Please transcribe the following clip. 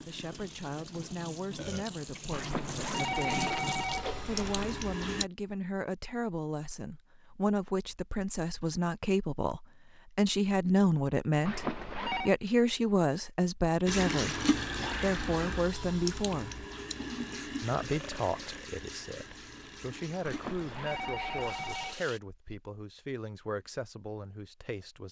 The shepherd child was now worse than ever the poor princess had been, for the wise woman had given her a terrible lesson, one of which the princess was not capable, and she had known what it meant. Yet here she was, as bad as ever, therefore worse than before. Not be taught, it is said. Though she had a crude natural force which carried with people whose feelings were accessible and whose taste was